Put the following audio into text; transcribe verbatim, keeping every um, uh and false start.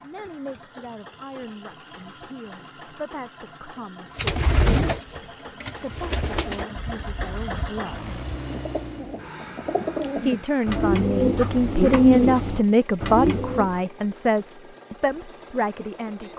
Nanny makes it out of iron rust and tears, but that's the common sort. The basketball uses their own blood. He turns on me, looking pity enough to make a body cry, and says, "Them Raggedy Andy